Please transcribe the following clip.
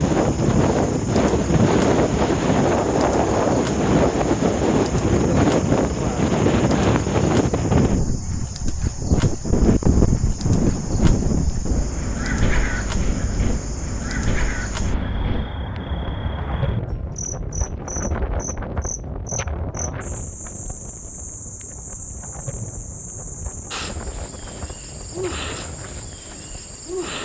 (no speech)